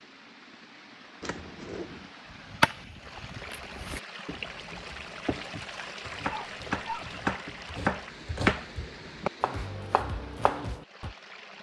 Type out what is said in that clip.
(no speech)